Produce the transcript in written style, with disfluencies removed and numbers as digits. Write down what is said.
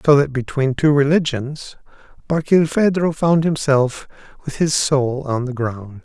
so that between two religions, Barkilphedro found himself with his soul on the ground.